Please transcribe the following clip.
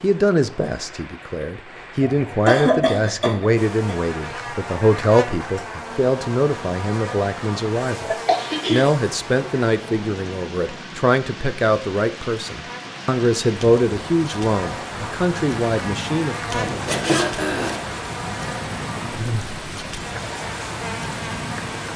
He had done his best, he declared. He had inquired at the desk and waited, but the hotel people failed to notify him of Lackman's arrival. Nell had spent the night figuring over it, trying to pick out the right person. Congress had voted a huge loan, a countrywide machine of problems.